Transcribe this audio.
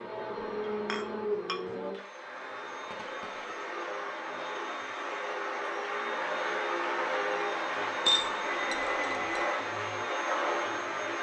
(no speech)